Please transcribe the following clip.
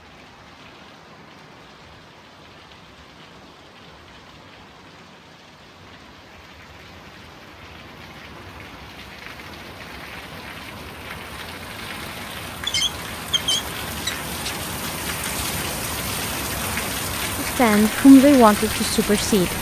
Stand whom they wanted to supersede.